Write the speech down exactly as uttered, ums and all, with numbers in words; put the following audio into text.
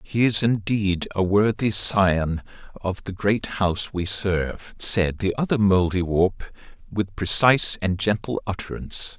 "He is indeed a worthy scion of the great house we serve," said the other Mouldiwarp with precise and gentle utterance.